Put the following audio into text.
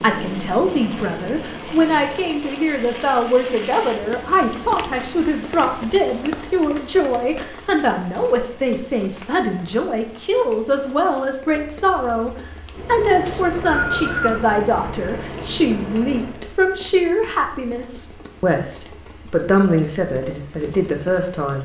I can tell thee, brother, when I came to hear that thou wert a governor, I thought I should have dropped dead with pure joy. And thou knowest they say sudden joy kills as well as great sorrow. And as for Sanchica, thy daughter, she leaped from sheer happiness. West, but Dumbling's feather did the first time.